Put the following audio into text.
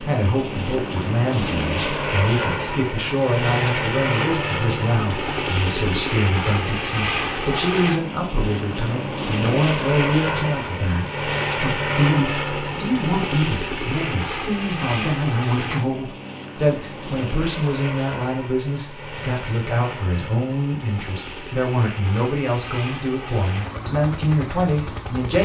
Had hoped the boat would land Simmons, and we could skip ashore and not have to run the risk of this row. I was so scared of that Dixie. But she was an up-river tug, and there warn't no real chance of that." "But, Phil, do you want me to let him see how bad I want to go?" "Said when a person was in that line of business, got to look out for his own interest. There warn't nobody else going to do it for him. 19 or 20, and J.